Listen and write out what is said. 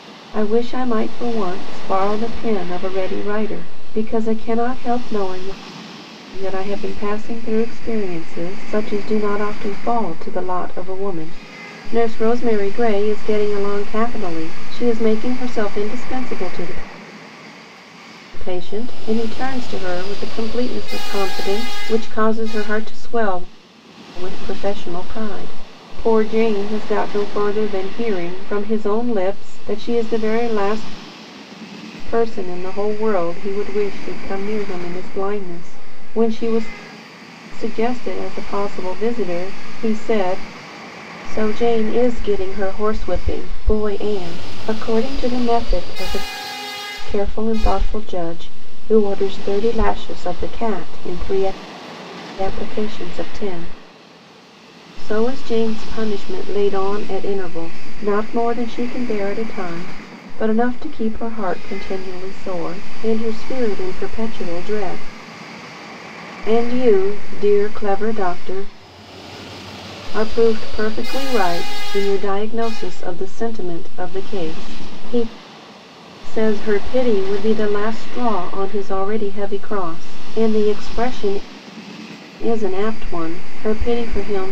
I wish I might for once borrow the pen of a ready writer, because I cannot help knowing that I have been passing through experiences such as do not often fall to the lot of a woman. Nurse Rosemary Gray is getting along capitally. She is making herself indispensable to the patient, and he turns to her with a completeness of confidence which causes her heart to swell with professional pride. Poor Jane has got no further than hearing from his own lips that she is the very last person in the whole world he would wish should come near him in his blindness. When she was suggested as a possible visitor, he said, "So Jane is getting her horsewhipping, boy Anne, according to the method of a careful and thoughtful judge who orders 30 lashes of the cat in 3 applications of 10. So is Jane's punishment laid on at intervals, not more than she can bear at a time, but enough to keep her heart continually sore, and her spirit in perpetual dread. And you, dear clever doctor, are proved perfectly right in your diagnosis of the sentiment of the case. He says her pity would be the last straw on his already heavy cross, and the expression is an apt one. Her pity for him